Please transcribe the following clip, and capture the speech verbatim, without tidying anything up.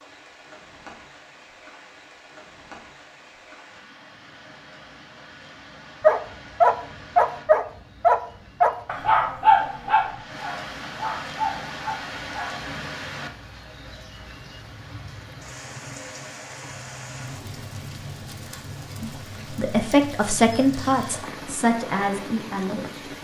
The effect of second thoughts, such as the alloy.